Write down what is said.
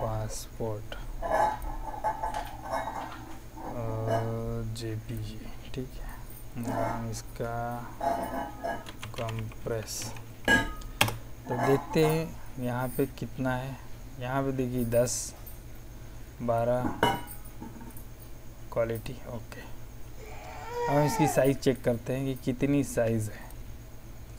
Passport JPG, ठीक है। नाम इसका कंप्रेस। तो देखते हैं यहाँ पे कितना है। यहाँ पे देखिए 10, 12 क्वालिटी, ओके। हम इसकी साइज़ चेक करते हैं कि कितनी साइज़ है।